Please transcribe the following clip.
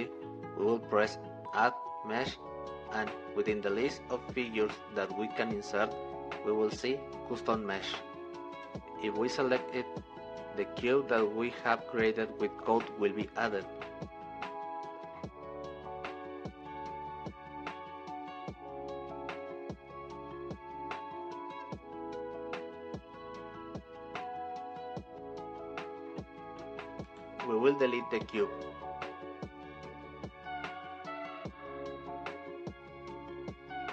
we will press Add Mesh, and within the list of figures that we can insert, we will see Custom Mesh. If we select it, the cube that we have created with code will be added. We will delete the cube.